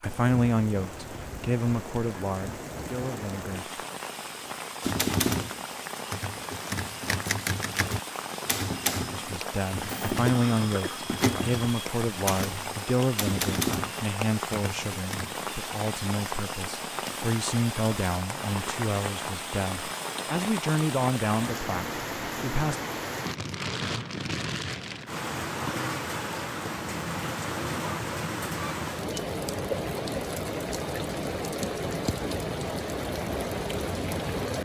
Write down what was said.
I finally unyoked, gave him a quart of lard, a gill of vinegar. She was dead. I finally unyoked, gave him a quart of lard, a gill of vinegar, and a handful of sugar, but all to no purpose, for he soon fell down, and in 2 hours was dead. As we journeyed on down the track, we passed